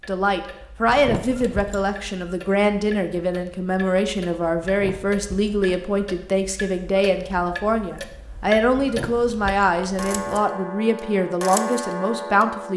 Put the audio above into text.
delight, for I had a vivid recollection of the grand dinner given in commemoration of our very first legally appointed Thanksgiving Day in California. I had only to close my eyes, and in thought would reappear the longest and most bountifully